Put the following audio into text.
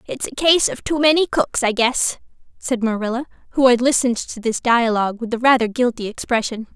"It's a case of too many cooks, I guess," said Marilla, who had listened to this dialogue with a rather guilty expression.